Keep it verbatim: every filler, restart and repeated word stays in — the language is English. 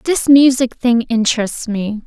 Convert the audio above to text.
This music thing interests me.